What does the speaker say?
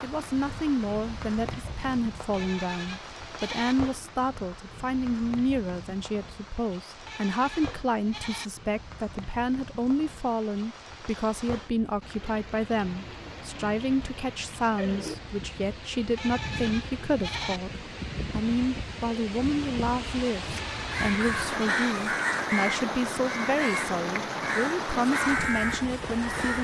It was nothing more than that his pen had fallen down, but Anne was startled at finding him nearer than she had supposed, and half inclined to suspect that the pen had only fallen because he had been occupied by them, striving to catch sounds which yet she did not think he could have caught. I mean, while the woman you love lives, and lives for you, and I should be so very sorry, will you promise me to mention it when you see them